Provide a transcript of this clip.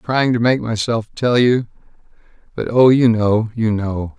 trying to make myself tell you, but oh, you know.